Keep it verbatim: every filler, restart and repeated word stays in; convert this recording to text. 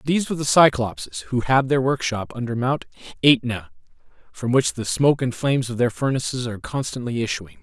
These were the Cyclopses, who had their workshop under Mount Etna, from which the smoke and flames of their furnaces are constantly issuing.